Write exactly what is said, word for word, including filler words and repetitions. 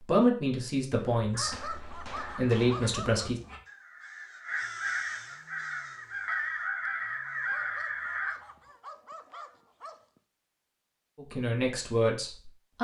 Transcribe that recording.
Permit me to seize the points in the late Mister Prusky. In our next words,